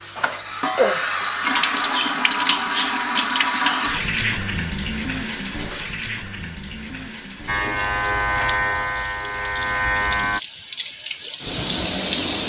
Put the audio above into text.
(no speech)